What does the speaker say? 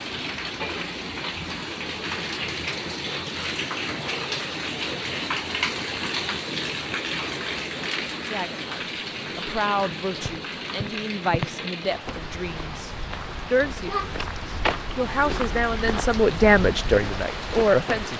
Dragonheart, a proud virtue, envying vice in the depth of dreams. Guernsey, for instance. Your house is now and then somewhat damaged during the night, or offences